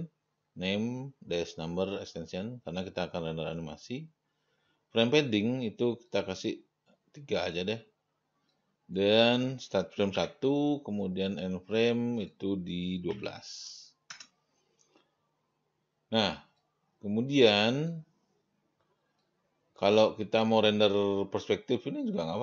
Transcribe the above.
name dash number extension karena kita akan render animasi. Frame padding itu kita kasih 3 aja deh. Dan start frame 1, kemudian end frame itu di 12. Nah, kemudian kalau kita mau render perspektif ini juga nggak